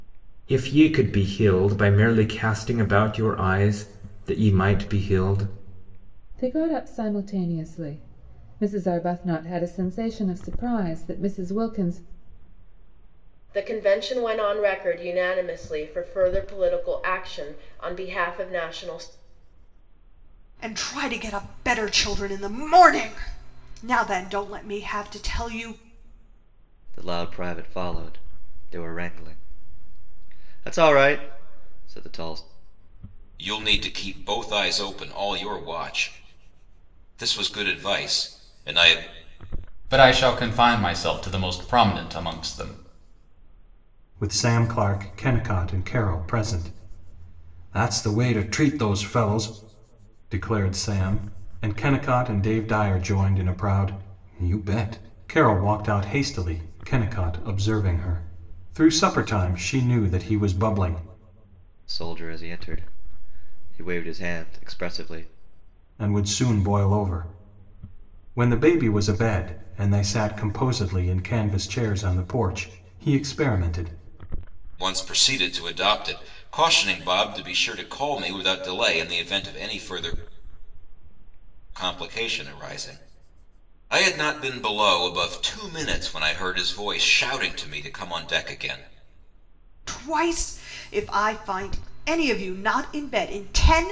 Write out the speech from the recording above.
If ye could be healed by merely casting about your eyes that ye might be healed. They got up simultaneously. Mrs. Arbuthnot had a sensation of surprise that Mrs. Wilkins... The convention went on record unanimously for further political action on behalf of national... And try to get up better children in the morning! Now then, don't let me have to tell you... The loud private followed. They were wrangling. That's all right, said the tall... You'll need to keep both eyes open all your watch. This was good advice, and But I shall confine myself to the most prominent amongst them. With Sam Clark, Kennicott, and Carroll present. That's the way to treat those fellows, declared Sam, and Kennicott and Dave Dyer joined in a proud, You bet. Carroll walked out hastily, Kennicott observing her. Through supper time she knew that he was bubbling. Soldier as he entered. He waved his hand expressively. And would soon boil over. When the baby was abed, and they sat composedly in canvas chairs on the porch, he experimented. Once proceeded to adopt it, cautioning Bob to be sure to call me without delay in the event of any further complication arising. I had not been below above 2 minutes when I heard his voice shouting to me to come on deck again. Twice, if I find any of you not in bed in 10